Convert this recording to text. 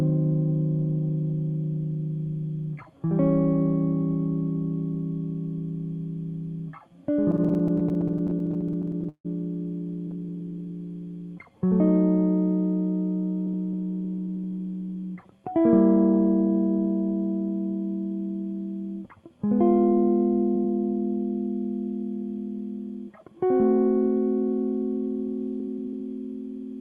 (no speech)